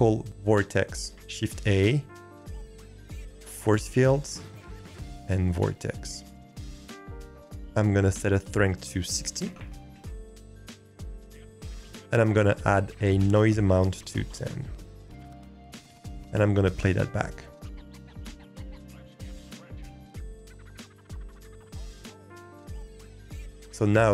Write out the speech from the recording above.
call vortex, Shift A, force fields, and vortex. I'm gonna set a strength to 60. And I'm gonna add a noise amount to 10. And I'm gonna play that back. So now